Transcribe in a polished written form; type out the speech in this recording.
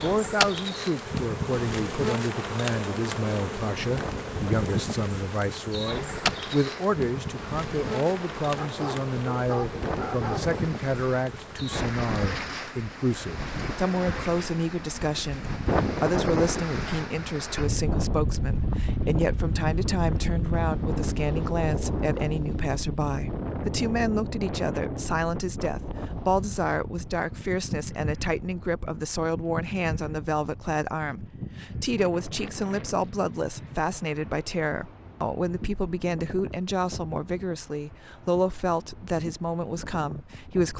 4,000 troops were accordingly put under the command of Ismail Pasha, the youngest son of the Viceroy, with orders to conquer all the provinces on the Nile from the Second Cataract to Sennaar inclusive. Some were close in eager discussion. Others were listening with keen interest to a single spokesman, and yet from time to time turned round with a scanning glance at any new passer-by. The two men looked at each other, silent as death, Baldassar with dark fierceness and a tightening grip of the soiled-worn hands on the velvet-clad arm, Tito with cheeks and lips all bloodless, fascinated by terror. When the people began to hoot and jostle more vigorously, Lello felt that his moment was come. He was